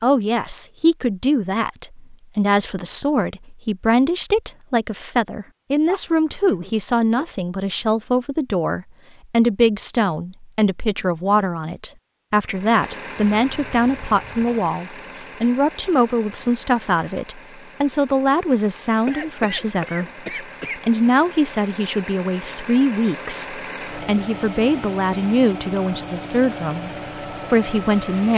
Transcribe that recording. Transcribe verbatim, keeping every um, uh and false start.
Oh yes, he could do that. And as for the sword, he brandished it like a feather. In this room too he saw nothing but a shelf over the door, and a big stone, and a pitcher of water on it. After that, the man took down a pot from the wall, and rubbed him over with some stuff out of it, and so the lad was as sound and fresh as ever. And now he said he should be away three weeks, and he forbade the lad anew to go into the third room, for if he went in there,